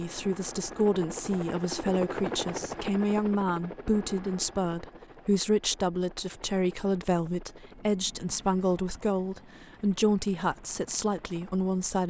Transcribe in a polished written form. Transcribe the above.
Through this discordant sea of his fellow creatures came a young man, booted and spurred, whose rich doublet of cherry-coloured velvet, edged and spangled with gold, and jaunty hat set slightly on one side